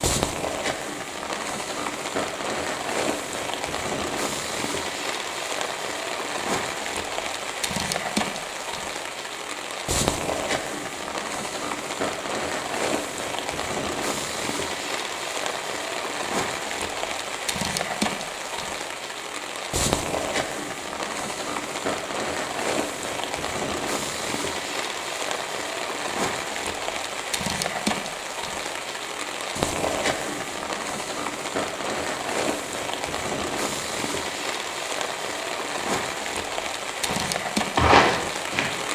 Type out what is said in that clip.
(no speech)